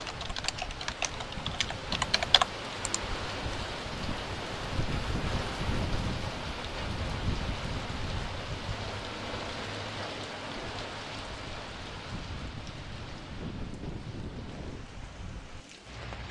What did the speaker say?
(no speech)